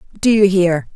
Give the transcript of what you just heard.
Do you hear?